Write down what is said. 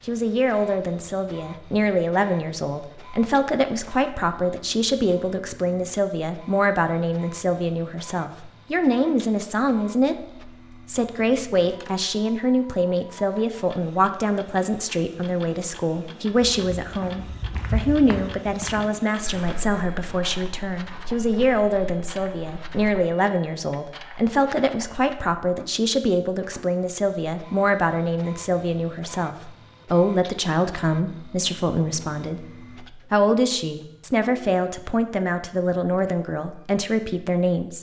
She was a year older than Sylvia, nearly 11 years old, and felt that it was quite proper that she should be able to explain to Sylvia more about her name than Sylvia knew herself. "Your name is in a song, isn't it?" said Grace Waite as she and her new playmate Sylvia Fulton walked down the pleasant street on their way to school. He wished she was at home, for who knew but that Estralla's master might sell her before she returned. She was a year older than Sylvia, nearly 11 years old, and felt that it was quite proper that she should be able to explain to Sylvia more about her name than Sylvia knew herself. "Oh, let the child come," Mr. Fulton responded. "How old is she?" Never failed to point them out to the little northern girl and to repeat their names.